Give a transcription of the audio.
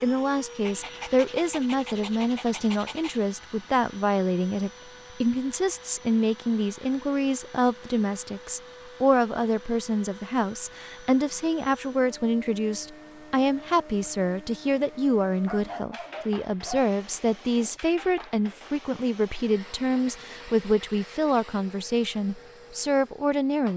In the last case, there is a method of manifesting our interest without violating it. It consists in making these inquiries of the domestics, or of other persons of the house, and of saying afterwards when introduced, "I am happy, sir, to hear that you are in good health." He observes that these favorite and frequently repeated terms with which we fill our conversation serve ordinarily